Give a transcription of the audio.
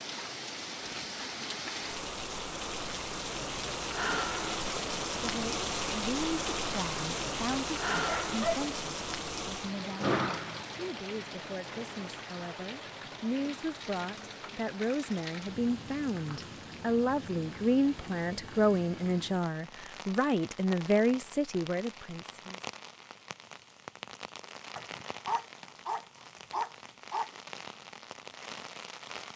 Well, being surprised sounds sweet and tempting, said Madame. 2 days before Christmas, however, news was brought that Rosemary had been found, a lovely green plant growing in a jar, right in the very city where the prince himself.